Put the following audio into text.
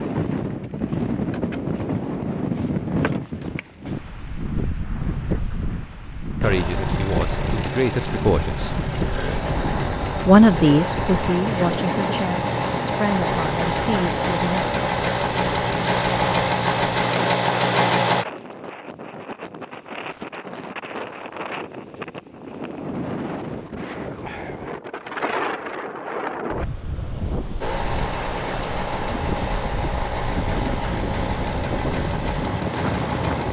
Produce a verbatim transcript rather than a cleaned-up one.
Courageous as he was, he took the greatest precautions. One of these, Pussy, watching her chance, sprang upon and seized with the neck.